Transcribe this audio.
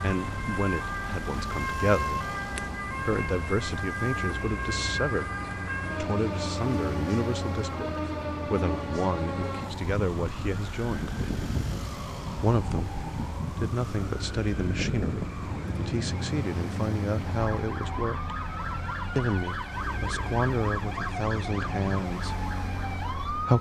And when it had once come together, her diversity of natures would have dissevered, torn it asunder in universal discord, without one who keeps together what he has joined. One of them did nothing but study the machinery, and he succeeded in finding out how it was worked. Given me, a squanderer with 1,000 hands.